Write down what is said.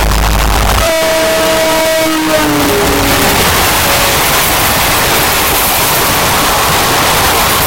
(no speech)